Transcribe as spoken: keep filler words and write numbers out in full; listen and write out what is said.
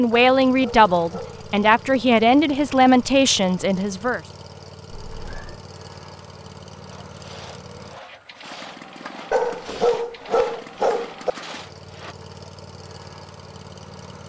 Wailing redoubled, and after he had ended his lamentations in his verse,